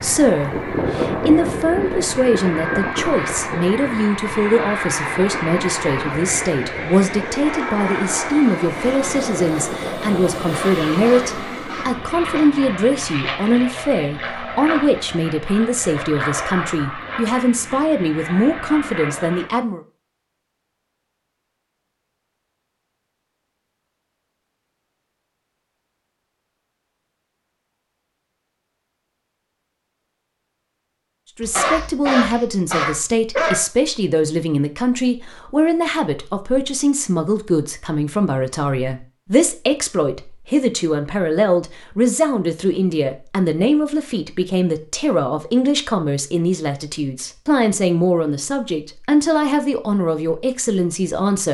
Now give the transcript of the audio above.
Sir, in the firm persuasion that the choice made of you to fill the office of First Magistrate of this state was dictated by the esteem of your fellow citizens and was conferred on merit, I confidently address you on an affair on which may depend the safety of this country. You have inspired me with more confidence than the Admiral. Respectable inhabitants of the state, especially those living in the country, were in the habit of purchasing smuggled goods coming from Barataria. This exploit, hitherto unparalleled, resounded through India, and the name of Lafitte became the terror of English commerce in these latitudes. I am saying more on the subject until I have the honour of Your Excellency's answer.